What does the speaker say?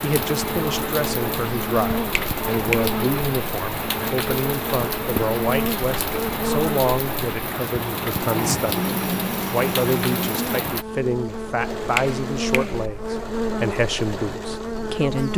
He had just finished dressing for his ride, and wore a blue uniform, opening in front over a white waistcoat so long that it covered his rotund stomach, white leather breeches tightly fitting the fat thighs of his short legs, and Hessian boots. Can't endure